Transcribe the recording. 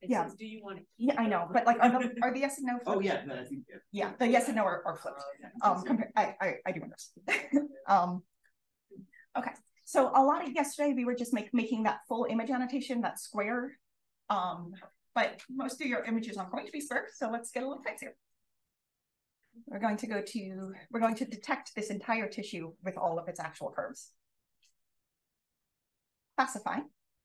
It says, do you want to keep I know, but like are the yes and no flipped? Oh yeah, no, I think the yes and no are flipped. I do understand. Okay, so a lot of yesterday we were just making that full image annotation, that square. But most of your images aren't going to be square, so let's get a little fancier. We're going to detect this entire tissue with all of its actual curves. Classify.